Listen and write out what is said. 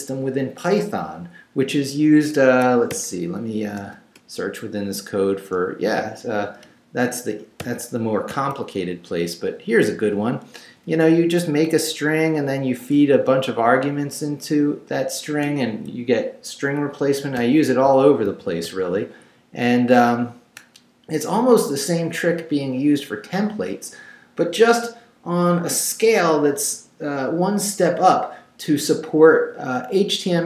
system within Python, which is used, let's see, let me search within this code for, that's the more complicated place, but here's a good one. You know, you just make a string and then you feed a bunch of arguments into that string and you get string replacement. I use it all over the place, really. And it's almost the same trick being used for templates, but just on a scale that's one step up to support HTML